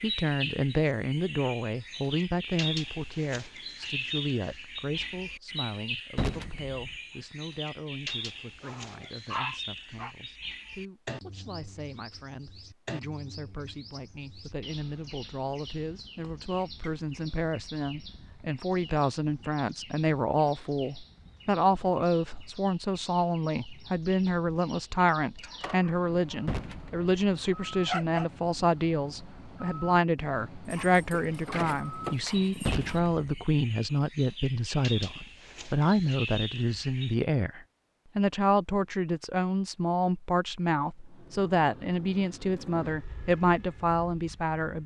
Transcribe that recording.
He turned, and there, in the doorway, holding back the heavy portiere, stood Juliet, graceful, smiling, a little pale, this no doubt owing to the flickering light of the unsnuffed candles. "To what shall I say, my friend?" rejoined Sir Percy Blakeney, with that inimitable drawl of his. "There were 12 prisons in Paris then, and 40,000 in France, and they were all full. That awful oath, sworn so solemnly, had been her relentless tyrant, and her religion, the religion of superstition and of false ideals, had blinded her, and dragged her into crime. You see, the trial of the Queen has not yet been decided on, but I know that it is in the air." And the child tortured its own small, parched mouth, so that, in obedience to its mother, it might defile and bespatter